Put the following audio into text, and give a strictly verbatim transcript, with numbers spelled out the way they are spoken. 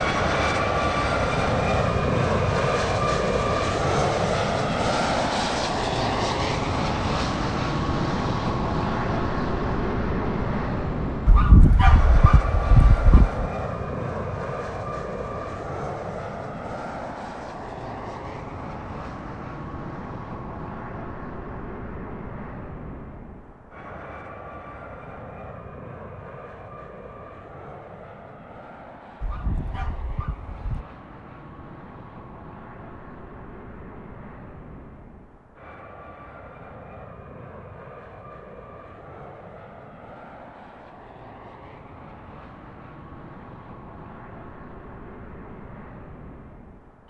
(no speech)